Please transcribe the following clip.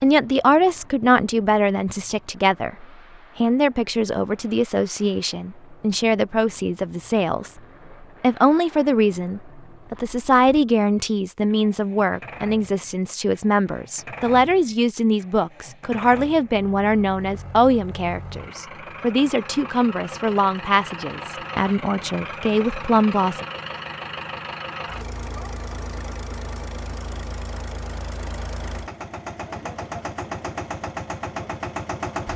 And yet the artists could not do better than to stick together, hand their pictures over to the association, and share the proceeds of the sales, if only for the reason that the society guarantees the means of work and existence to its members. The letters used in these books could hardly have been what are known as Ogham characters, for these are too cumbrous for long passages at an orchard gay with plum blossom.